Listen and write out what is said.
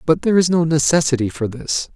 but there is no necessity for this.